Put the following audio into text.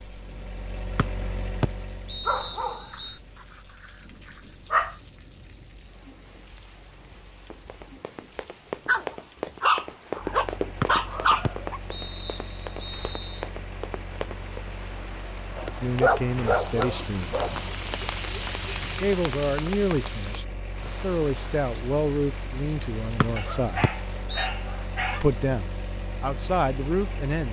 Unit came in a steady stream. The stables are nearly finished. A thoroughly stout, well-roofed lean-to on the north side. Put down. Outside, the roof and end